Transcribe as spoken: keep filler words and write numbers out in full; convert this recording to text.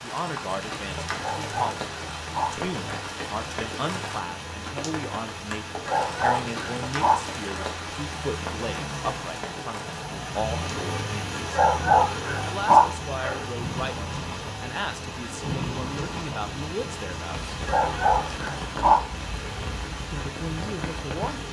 The Honor Guard advanced to College. Green marched in unclassed and heavily armed nature, carrying an ornate spear with a two-foot blade upright in front of him, all sword and ace. The last esquire rode right up to him and asked if he had seen anyone lurking about in the woods thereabouts. Between you and Mister Warren,